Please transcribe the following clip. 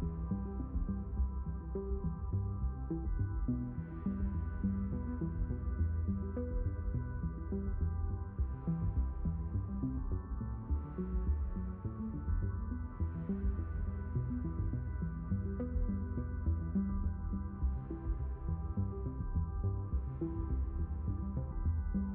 (no speech)